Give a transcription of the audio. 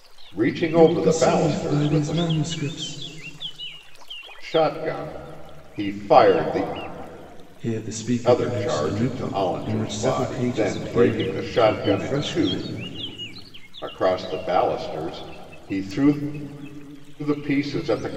Reaching over the balusters with the manuscripts. Shotgun, he fired the other charge into Ollinger's body, then breaking the shotgun in two. Across the balusters, he threw the pieces at the